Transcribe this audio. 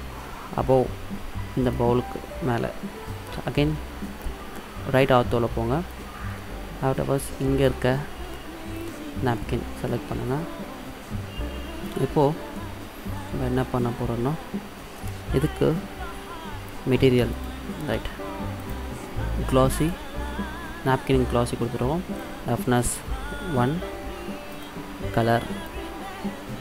above இந்த பவுலுக்கு மேலே அகைன் ரைட் ஆர்த்தோவில் போங்க. ஆஃப்டர்வர்ஸ் இங்கே இருக்க நாப்கின் செலக்ட் பண்ணுங்கள். இப்போது நம்ம என்ன பண்ண போகிறோன்னா இதுக்கு material right glossy napkin glossy கொடுத்துருவோம். Roughness 1, colour